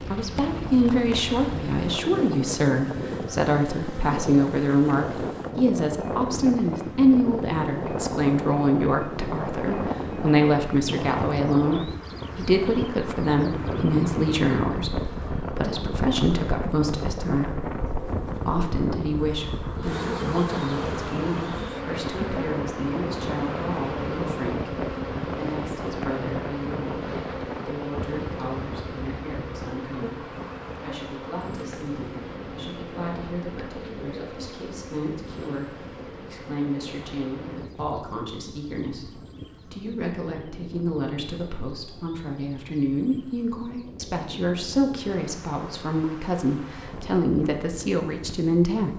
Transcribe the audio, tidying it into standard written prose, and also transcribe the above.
"I was back again very shortly, I assure you, sir," said Arthur, passing over the remark. "He is as obstinate as any old adder!" exclaimed Roland Yorke to Arthur, when they left Mr. Galloway alone. He did what he could for them in his leisure hours, but his profession took up most of his time. Often did he wish he had more time with his community. First to appear was the youngest child of all, little Frank, and next his brother and Louis. They wore dirty collars, and their hair was uncombed. "I should be glad to see him. I should be glad to hear the particulars of his case and its cure," exclaimed Mr. Jane, with all conscious eagerness. "Do you recollect taking the letters to the post on Friday afternoon?" he inquired. "Dispatch you are so curious about was from my cousin, telling me that the seal reached him intact.